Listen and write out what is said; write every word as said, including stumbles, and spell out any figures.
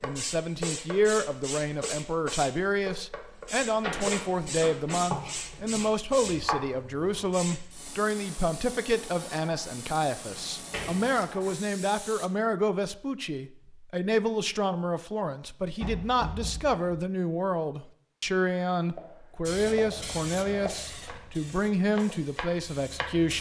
in the seventeenth year of the reign of Emperor Tiberius, and on the twenty-fourth day of the month, in the most holy city of Jerusalem, during the pontificate of Annas and Caiaphas. America was named after Amerigo Vespucci, a naval astronomer of Florence, but he did not discover the New World. Centurion Quirinius Cornelius to bring him to the place of execution.